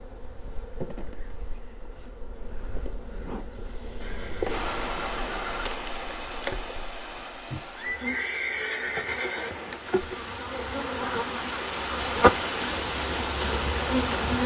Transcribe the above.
(no speech)